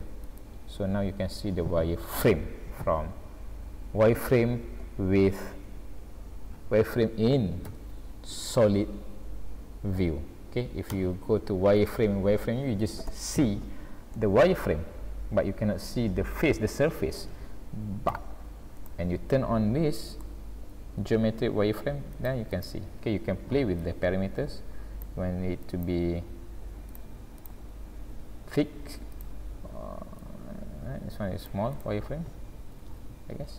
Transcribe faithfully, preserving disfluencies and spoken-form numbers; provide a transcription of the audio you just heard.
So now you can see the wireframe from wireframe with wireframe in solid view. Okay, if you go to wireframe wireframe, you just see the wireframe, but you cannot see the face, the surface. But and you turn on this geometric wireframe, then you can see. Okay, you can play with the parameters. You want it to be thick. Uh, this one is small wireframe, I guess.